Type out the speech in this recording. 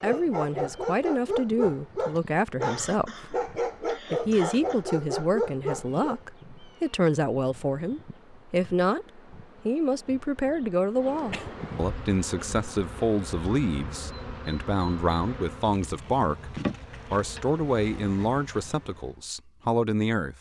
Everyone has quite enough to do to look after himself. If he is equal to his work and has luck, it turns out well for him. If not, he must be prepared to go to the wall. Wrapped in successive folds of leaves and bound round with thongs of bark, are stored away in large receptacles hollowed in the earth.